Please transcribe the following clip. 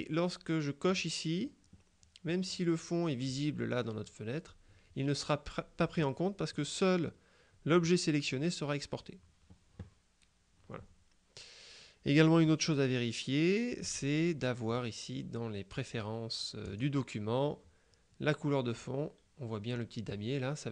Lorsque je coche ici, même si le fond est visible là dans notre fenêtre, il ne sera pas pris en compte parce que seul l'objet sélectionné sera exporté. Voilà. Également, une autre chose à vérifier, c'est d'avoir ici dans les préférences du document la couleur de fond. On voit bien le petit damier là, ça